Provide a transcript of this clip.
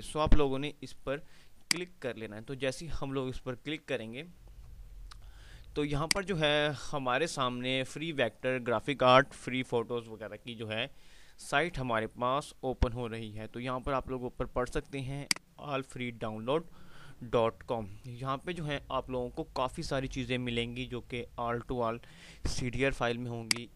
सो आप लोगों ने इस पर क्लिक कर लेना है। तो जैसे ही हम लोग इस पर क्लिक करेंगे तो यहाँ पर जो है हमारे सामने free vector graphic art free photos वगैरह की जो है साइट हमारे पास ओपन हो रही है। तो यहाँ पर आप लोग ऊपर पढ़ सकते हैं allfreedownload.com। यहाँ पे जो है आप लोगों को काफ़ी सारी चीज़ें मिलेंगी जो कि all to all CDR file में होंगी।